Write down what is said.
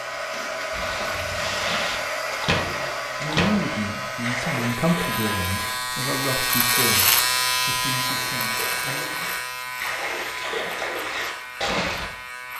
Uncomfortable one, as I rushed before, as soon as you can.